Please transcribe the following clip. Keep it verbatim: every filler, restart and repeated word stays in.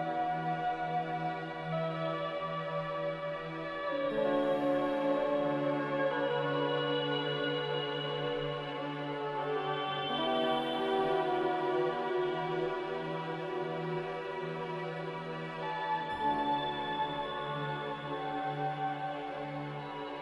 (no speech)